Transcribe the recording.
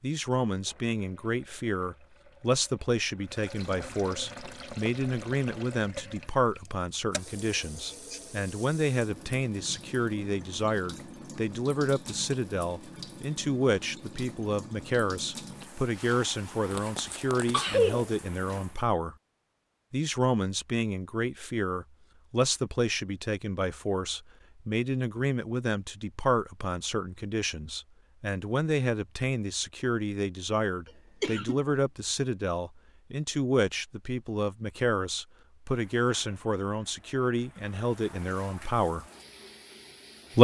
These Romans, being in great fear, lest the place should be taken by force, made an agreement with them to depart upon certain conditions. And when they had obtained the security they desired, they delivered up the citadel, into which the people of Machaerus put a garrison for their own security and held it in their own power. These Romans, being in great fear, lest the place should be taken by force, made an agreement with them to depart upon certain conditions. And when they had obtained the security they desired, they delivered up the citadel, into which the people of Machaerus put a garrison for their own security and held it in their own power.